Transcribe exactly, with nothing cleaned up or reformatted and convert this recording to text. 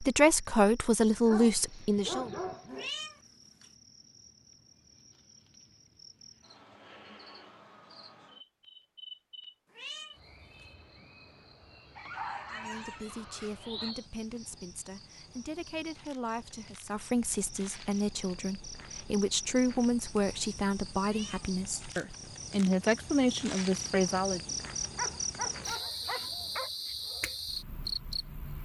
The dress coat was a little loose in the shoulder. The busy, cheerful, independent spinster, and dedicated her life to her suffering sisters and their children, in which true woman's work she found abiding happiness. In his explanation of this phraseology,